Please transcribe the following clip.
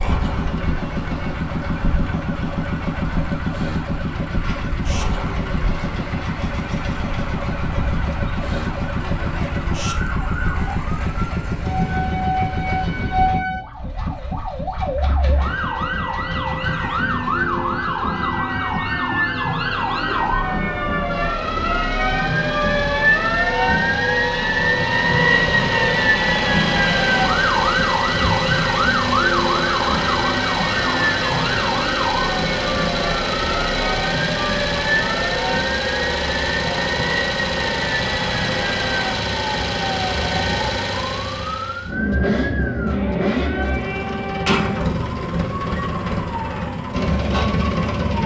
(no speech)